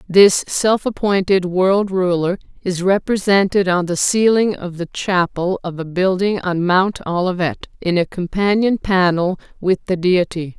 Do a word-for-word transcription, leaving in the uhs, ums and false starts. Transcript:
This self-appointed world ruler is represented on the ceiling of the chapel of a building on Mount Olivet in a companion panel with the deity.